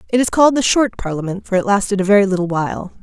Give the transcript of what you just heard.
It is called the Short Parliament, for it lasted a very little while.